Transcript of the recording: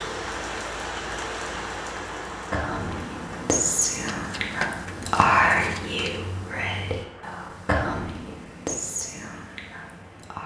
Are you ready? Coming soon.